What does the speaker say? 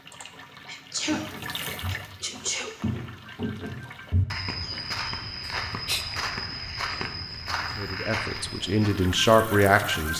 Efforts which ended in sharp reactions